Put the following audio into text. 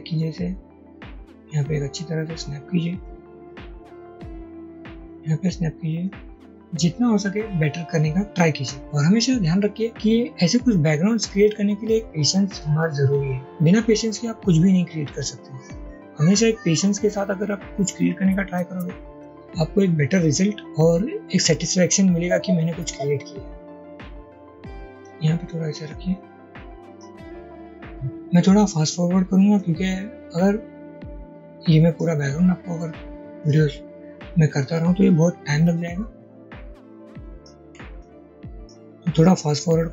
कीजिए इसे, यहाँ पे एक अच्छी तरह से स्नैप कीजिए, यहाँ पे स्नैप कीजिए, जितना हो सके बेटर करने का ट्राई कीजिए। और हमेशा ध्यान रखिए कि ऐसे कुछ बैकग्राउंड्स क्रिएट करने के लिए पेशेंस होना जरूरी है। बिना पेशेंस के आप कुछ भी नहीं क्रिएट कर सकते। हमेशा एक पेशेंस के साथ अगर आप कुछ क्रिएट करने का ट्राई करोगे, आपको एक बेटर रिजल्ट और एक सेटिस्फैक्शन मिलेगा कि मैंने कुछ क्रिएट किया। यहाँ पे थोड़ा ऐसा रखिए, मैं थोड़ा फास्ट फॉरवर्ड करूँगा क्योंकि अगर ये मैं पूरा बैकग्राउंड आपको अगर वीडियोस में करता रहूँ तो ये बहुत टाइम लग जाएगा। थोड़ा फास्ट फॉरवर्ड